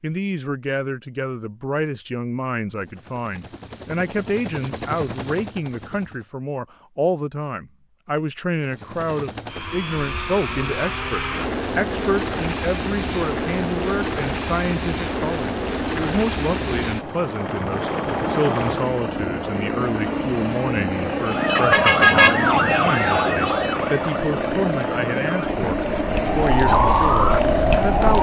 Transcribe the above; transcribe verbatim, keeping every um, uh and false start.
In these were gathered together the brightest young minds I could find, and I kept agents out raking the country for more all the time. I was training a crowd of ignorant folk into experts, experts in every sort of handiwork and scientific calling. It was most lovely and pleasant in those sylvan solitudes in the early cool morning and the first freshness of autumn, wonderfully, that the postponement I had asked for four years before had about